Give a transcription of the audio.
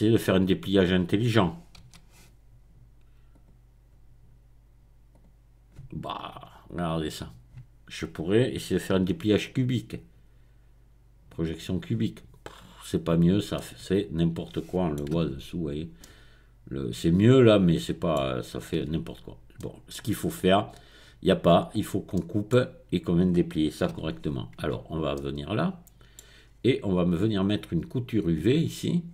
essayer de faire un dépliage intelligent. Bah, regardez ça. Je pourrais essayer de faire un dépliage cubique. Projection cubique. C'est pas mieux, ça. C'est n'importe quoi. On le voit dessous, vous voyez. C'est mieux là, mais c'est pas, ça fait n'importe quoi. Bon, ce qu'il faut faire, il n'y a pas. Il faut qu'on coupe et qu'on vienne déplier ça correctement. Alors, on va venir là. Et on va venir mettre une couture UV ici.